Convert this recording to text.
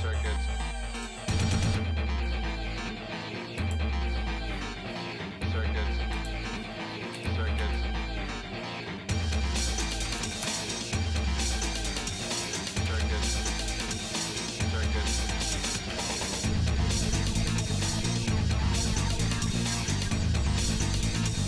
circuits.